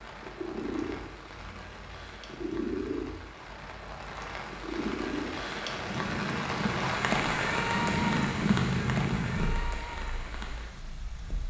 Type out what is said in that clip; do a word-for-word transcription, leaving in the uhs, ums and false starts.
(no speech)